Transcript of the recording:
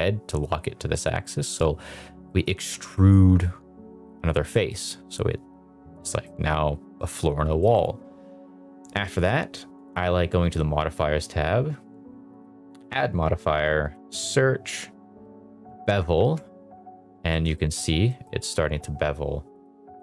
head to lock it to this axis. So we extrude another face. So it's like now a floor and a wall. After that, I like going to the modifiers tab, add modifier, search, bevel, and you can see it's starting to bevel